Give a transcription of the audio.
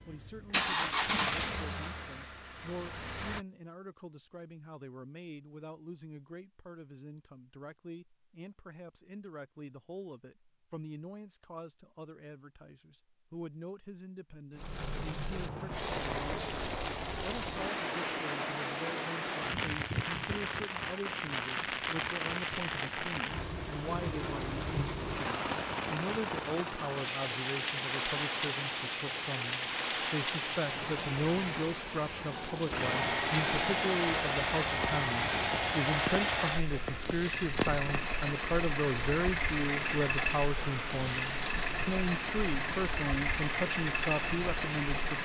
What he certainly didn't nor even an article describing how they were made without losing a great part of his income directly and perhaps indirectly the whole of it from the annoyance caused to other advertisers who would note his independence and feel critical. Let us solve the discourse of the development of things to consider certain other changes which were on the point of occurring and why they were unusual. They noted the old power of observation over public servants has slipped from them. They suspect that the known gross corruption of public life, and particularly of the House of Commons, is entrenched behind a conspiracy of silence on the part of those very few who have the power to inform them. Feeling free, personally, from touching the stuff he recommended for